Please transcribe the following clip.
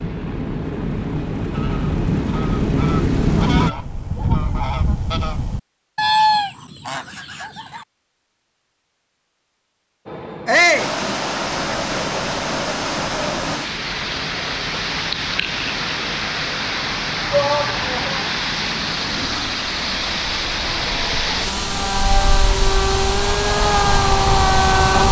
Hey!